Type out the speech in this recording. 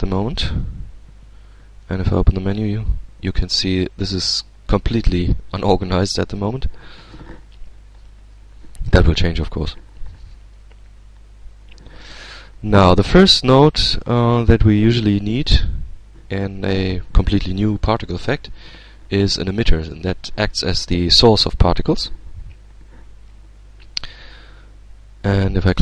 the moment. And if I open the menu, you can see this is completely unorganized at the moment. That will change, of course. Now, the first node that we usually need in a completely new particle effect is an emitter, and that acts as the source of particles. And if I